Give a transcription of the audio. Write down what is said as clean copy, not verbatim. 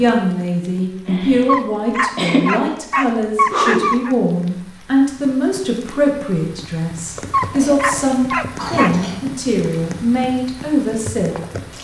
Young lady, pure white or light colours should be worn, and the most appropriate dress is of some thin material made over silk.